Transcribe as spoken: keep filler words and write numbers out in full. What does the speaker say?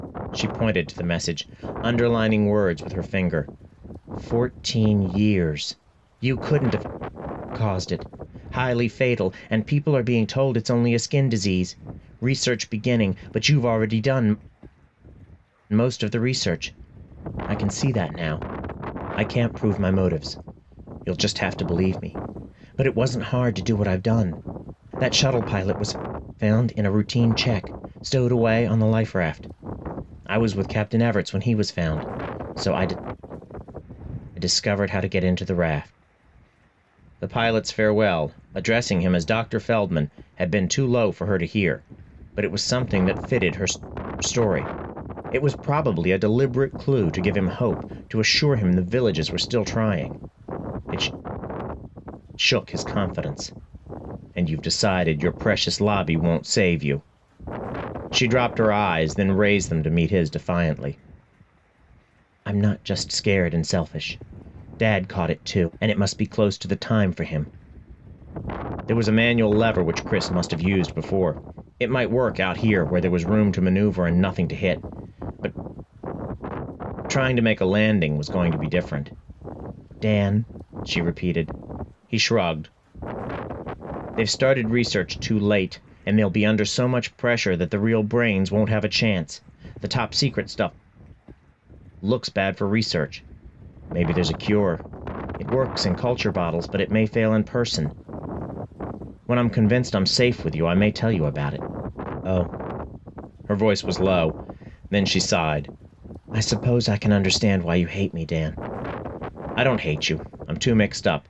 She pointed to the message, underlining words with her finger. Fourteen years. You couldn't have caused it. Highly fatal, and people are being told it's only a skin disease. Research beginning, but you've already done most of the research. I can see that now. I can't prove my motives. You'll just have to believe me. But it wasn't hard to do what I've done. That shuttle pilot was found in a routine check, stowed away on the life raft. I was with Captain Everts when he was found, so I, di- I discovered how to get into the raft. The pilot's farewell, addressing him as Doctor Feldman, had been too low for her to hear, but it was something that fitted her st- story. It was probably a deliberate clue to give him hope, to assure him the villages were still trying. It sh- shook his confidence. And you've decided your precious lobby won't save you. She dropped her eyes, then raised them to meet his defiantly. I'm not just scared and selfish. Dad caught it too, and it must be close to the time for him. There was a manual lever which Chris must have used before. It might work out here where there was room to maneuver and nothing to hit. But trying to make a landing was going to be different. Dan, she repeated. He shrugged. They've started research too late, and they'll be under so much pressure that the real brains won't have a chance. The top secret stuff looks bad for research. Maybe there's a cure. It works in culture bottles, but it may fail in person. When I'm convinced I'm safe with you, I may tell you about it. Oh. Her voice was low. Then she sighed. I suppose I can understand why you hate me, Dan. I don't hate you. I'm too mixed up.